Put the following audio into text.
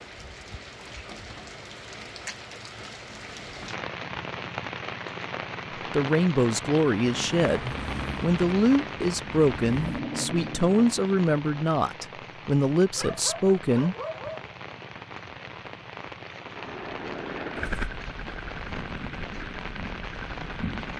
The rainbow's glory is shed. When the lute is broken, sweet tones are remembered not. When the lips have spoken,